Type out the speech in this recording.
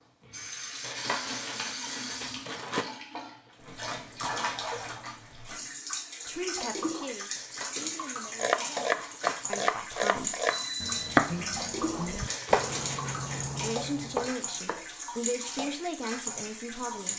Trees have escaped, even in the middle of the day. Are you back home? In addition to generation, engaged fiercely against his innocent poverty,